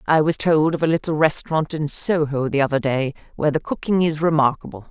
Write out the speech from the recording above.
I was told of a little restaurant in Soho the other day where the cooking is remarkable.